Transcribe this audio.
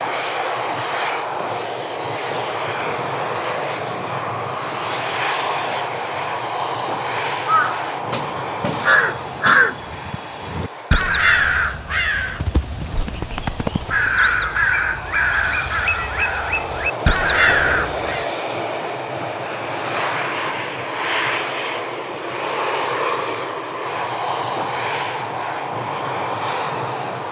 (no speech)